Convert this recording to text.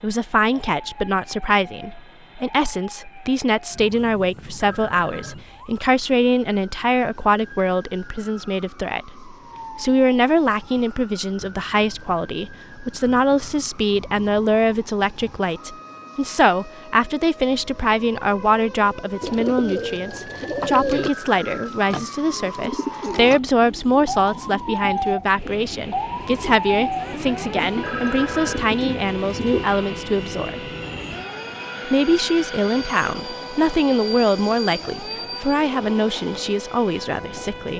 It was a fine catch, but not surprising. In essence, these nets stayed in our wake for several hours, incarcerating an entire aquatic world in prisons made of thread. So we were never lacking in provisions of the highest quality, which the Nautilus's speed and the allure of its electric light. And so, after they finish depriving our water drop of its mineral nutrients, the droplet gets lighter, rises to the surface, there absorbs more salts left behind through evaporation, gets heavier, sinks again, and brings those tiny animals new elements to absorb. Maybe she is ill in town. Nothing in the world more likely, for I have a notion she is always rather sickly.